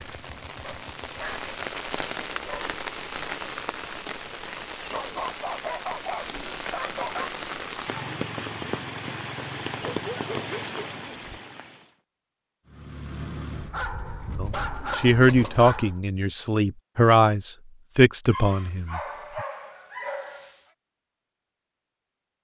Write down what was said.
She heard you talking in your sleep, her eyes fixed upon him.